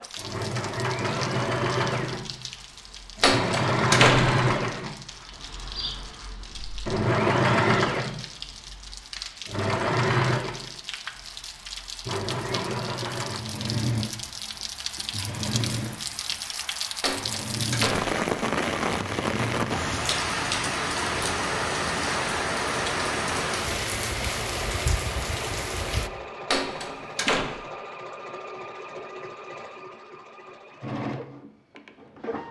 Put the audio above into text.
(no speech)